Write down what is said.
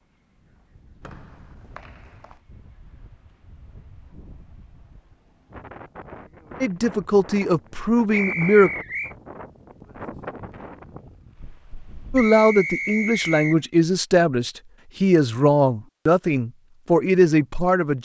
A difficulty of proving miracles to allow that the English language is established, he is wrong. Nothing, for it is a part of a